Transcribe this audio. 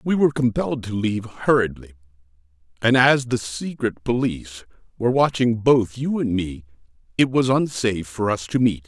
We were compelled to leave hurriedly, and as the secret police were watching both you and me, it was unsafe for us to meet.